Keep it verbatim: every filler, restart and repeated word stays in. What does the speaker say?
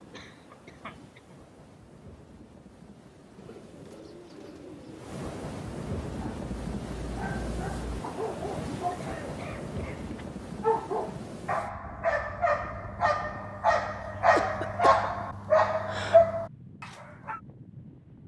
(no speech)